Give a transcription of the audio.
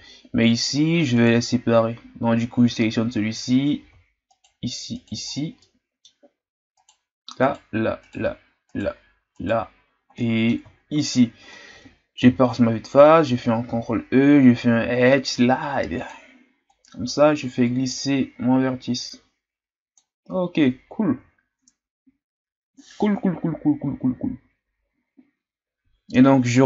Mais ici, je vais les séparer. Donc du coup, je sélectionne celui-ci, ici, ici, là, là, là, là, là, et ici. Je passe ma vue de face, je fais un CTRL E, je fais un Edge Slide. Comme ça, je fais glisser mon vertice. Ok, cool. Cool. Et donc, je